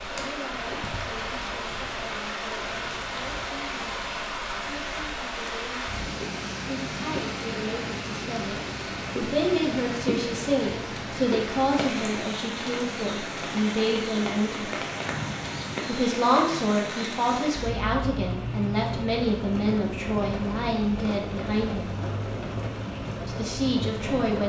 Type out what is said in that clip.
But they made her seriously sing, so they called to her and she came forth and bade them enter. With his long sword he fought his way out again and left many of the men of Troy lying dead behind him. The siege of Troy went